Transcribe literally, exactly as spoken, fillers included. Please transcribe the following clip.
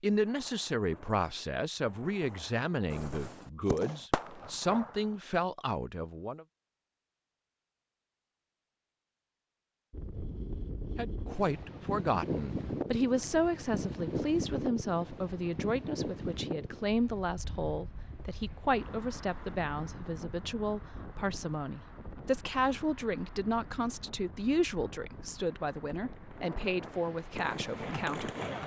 In the necessary process of re-examining the goods, something fell out of one of had quite forgotten. But he was so excessively pleased with himself over the adroitness with which he had claimed the last hole, that he quite overstepped the bounds of his habitual parsimony. This casual drink did not constitute the usual drink stood by the winner, and paid for with cash over the counter.